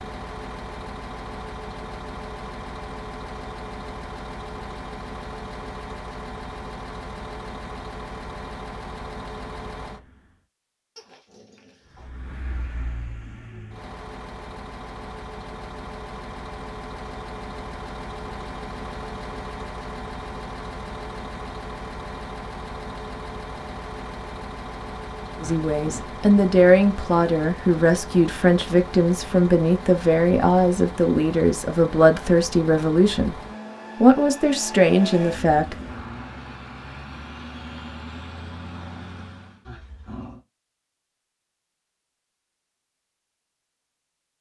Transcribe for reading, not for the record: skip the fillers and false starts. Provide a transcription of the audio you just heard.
Ways, and the daring plotter who rescued French victims from beneath the very eyes of the leaders of a bloodthirsty revolution. What was there strange in the fact